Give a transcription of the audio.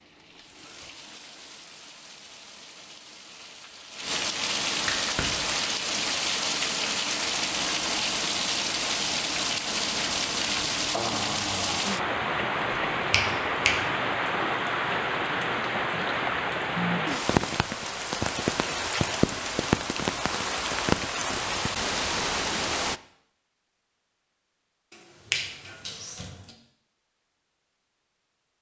(no speech)